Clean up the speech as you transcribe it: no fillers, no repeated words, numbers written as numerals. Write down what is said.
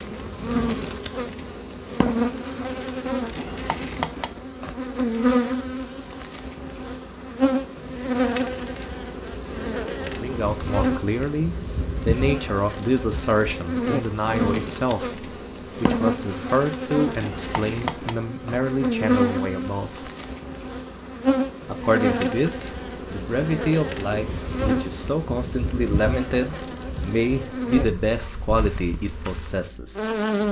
Laying out more clearly the nature of this assertion in the Nile itself, which was referred to and explained in a merely general way above. According to this, the brevity of life, which is so constantly lamented, may be the best quality it possesses.